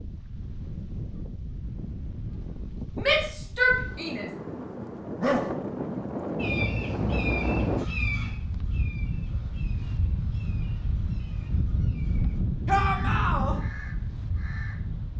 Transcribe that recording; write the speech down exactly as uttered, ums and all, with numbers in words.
Mister Penis!